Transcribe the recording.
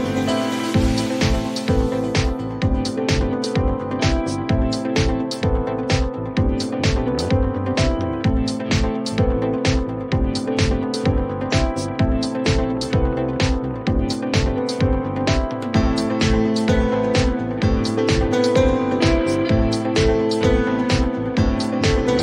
(no speech)